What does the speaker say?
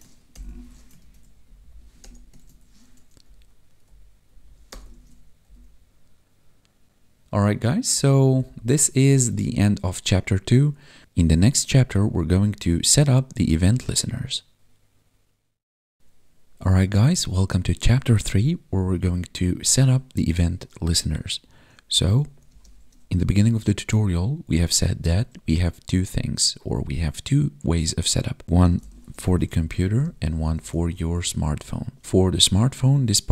Alright guys, so this is the end of chapter 2. In the next chapter, we're going to set up the event listeners. Alright guys, welcome to chapter 3, where we're going to set up the event listeners. So, in the beginning of the tutorial, we have said that we have two things, or we have two ways of setup. One for the computer and one for your smartphone. For the smartphone, this